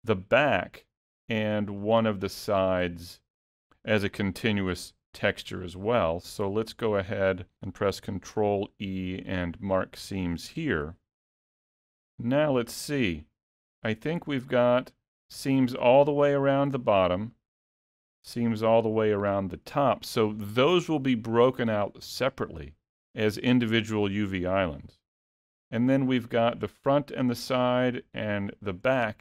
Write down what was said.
the back and one of the sides as a continuous texture as well. So let's go ahead and press Control E and mark seams here. Now let's see. I think we've got seams all the way around the bottom, seams all the way around the top. So those will be broken out separately as individual UV islands. And then we've got the front and the side and the back